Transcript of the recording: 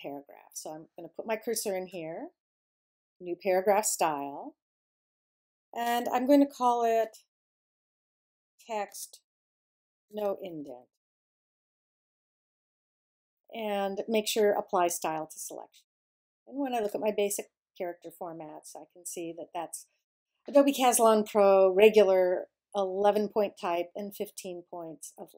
paragraph. So I'm going to put my cursor in here, new paragraph style, and I'm going to call it text, no indent. And make sure apply style to selection. And when I look at my basic character formats, I can see that that's Adobe Caslon Pro, regular, 11-point type, and 15 points of